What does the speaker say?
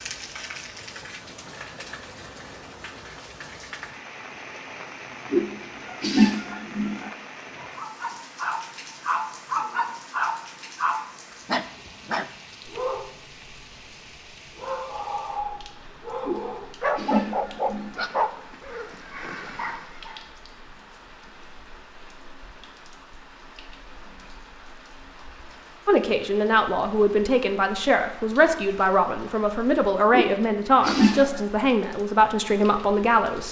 On occasion, an outlaw who had been taken by the sheriff was rescued by Robin from a formidable array of men-at-arms just as the hangman was about to string him up on the gallows.